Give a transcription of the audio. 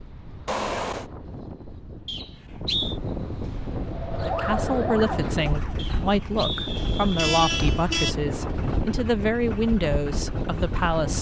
The castle Berlifitzing might look, from their lofty buttresses, into the very windows of the palace